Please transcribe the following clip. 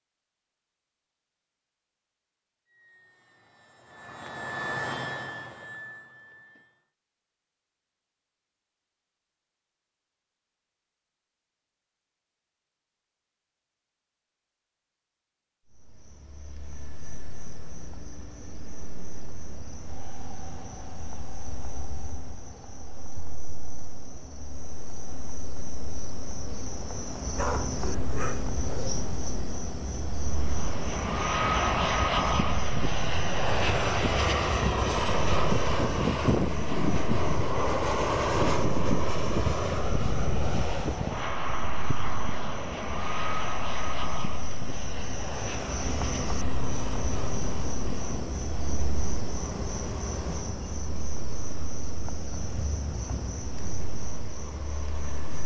(no speech)